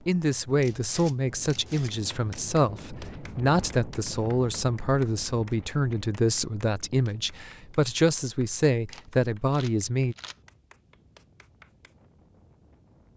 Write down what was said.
In this way the soul makes such images from itself, not that the soul or some part of the soul be turned into this or that image, but just as we say that a body is made